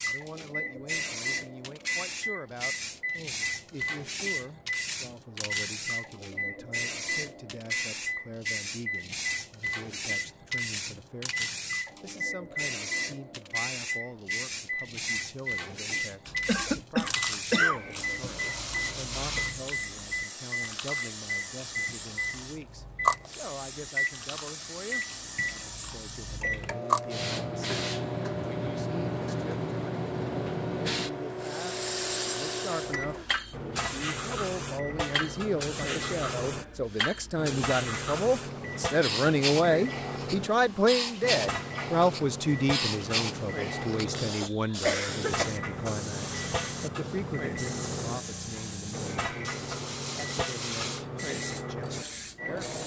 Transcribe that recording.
I don't want to let you in for anything you ain't quite sure about. Oh, if you're sure, Ralph was already calculating the time it would take to dash up to Claire Van Degen's on his way to catch the train for the Fairford. This is some kind of a scheme to buy up all the work for public utility at Apex. I'm practically sure of the authority. When Moffat tells me I can count on doubling my investment within 2 weeks. So I guess I can double it for you? I spoke with an Olympian once. You see, this trip, if you will pass, look sharp enough. He's trouble following at his heels like a shadow. So the next time he got in trouble, instead of running away, he tried playing dead. Ralph was too deep in his own troubles to waste any wonder over this anticlimax. But the frequent appearance of Moffat's name in the morning papers, that's what everyone was trying to suggest.